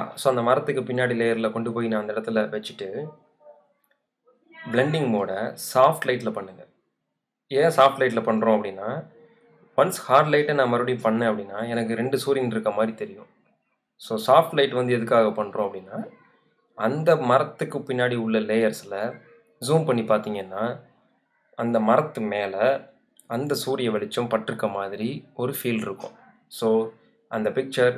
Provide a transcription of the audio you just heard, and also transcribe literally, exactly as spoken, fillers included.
So அந்த மரத்துக்கு பின்னாடி லேயரில் கொண்டு போய் நான் அந்த இடத்துல வச்சுட்டு பிளெண்டிங் மோடை சாஃப்ட் லைட்டில் பண்ணுங்கள். ஏன் சாஃப்ட் லைட்டில் பண்ணுறோம் அப்படின்னா, ஒன்ஸ் ஹார்ட் லைட்டை நான் மறுபடியும் பண்ணேன் அப்படின்னா எனக்கு ரெண்டு சூரியன் இருக்க மாதிரி தெரியும். ஸோ சாஃப்ட் லைட் வந்து எதுக்காக பண்ணுறோம் அப்படின்னா, அந்த மரத்துக்கு பின்னாடி உள்ள லேயர்ஸில் ஜூம் பண்ணி பார்த்தீங்கன்னா அந்த மரத்து மேலே அந்த சூரிய வெளிச்சம் பட்டிருக்க மாதிரி ஒரு ஃபீல் இருக்கும். ஸோ அந்த பிக்சர்